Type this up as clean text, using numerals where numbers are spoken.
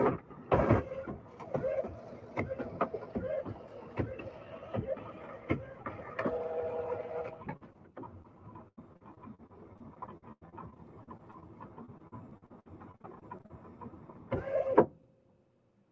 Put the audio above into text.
(no speech)